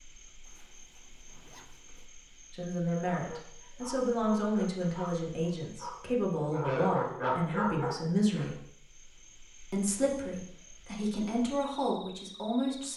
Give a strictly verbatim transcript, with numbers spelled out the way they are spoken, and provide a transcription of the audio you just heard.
and their merit, and so belongs only to intelligent agents, capable of law and happiness and misery. And slippery, that he can enter a hole which is almost